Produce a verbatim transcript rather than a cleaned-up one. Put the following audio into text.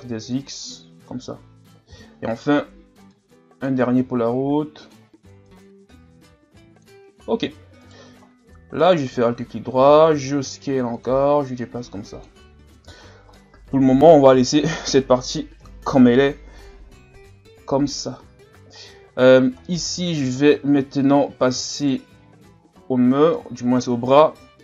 des X, comme ça. Et enfin, un dernier pour la route. Ok. Là, je vais faire alt clic droit, je scale encore, je déplace comme ça. Pour le moment, on va laisser cette partie comme elle est, comme ça. Euh, ici, je vais maintenant passer au mur, du moins au bras,